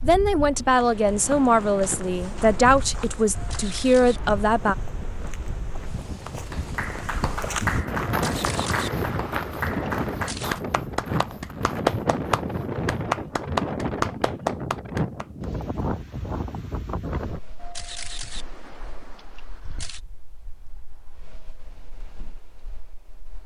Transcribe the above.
Then they went to battle again so marvelously that doubt it was to hear of that battle.